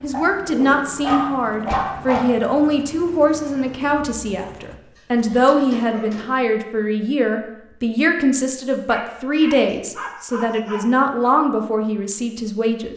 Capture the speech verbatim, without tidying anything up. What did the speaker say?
His work did not seem hard, for he had only two horses and a cow to see after, and though he had been hired for a year, the year consisted of but three days, so that it was not long before he received his wages.